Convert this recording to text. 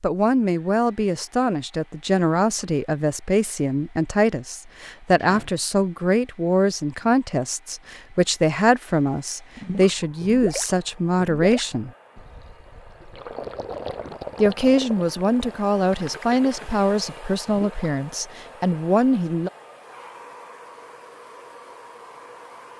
But one may well be astonished at the generosity of Vespasian and Titus, that after so great wars and contests which they had from us, they should use such moderation. The occasion was one to call out his finest powers of personal appearance, and one he